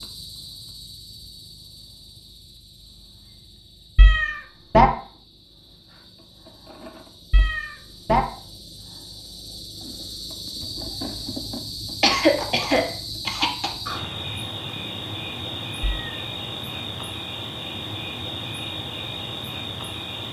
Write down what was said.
(no speech)